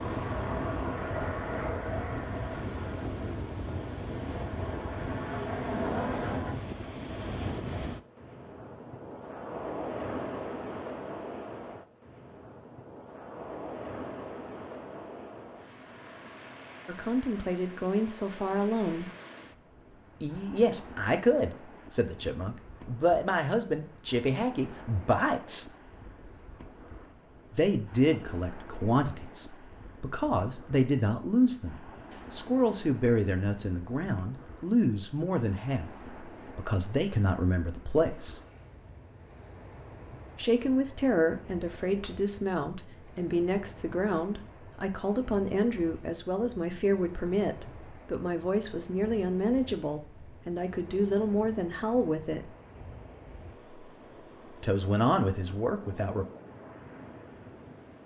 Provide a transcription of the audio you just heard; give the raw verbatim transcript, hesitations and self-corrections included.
Or contemplated going so far alone? Yes, I could, said the Chipmunk, but my husband, Chippy Hackey, bites. They did collect quantities, because they did not lose them. Squirrels who bury their nuts in the ground lose more than half, because they cannot remember the place. Shaken with terror and afraid to dismount and be next the ground, I called upon Andrew as well as my fear would permit, but my voice was nearly unmanageable, and I could do little more than howl with it. Toes went on with his work without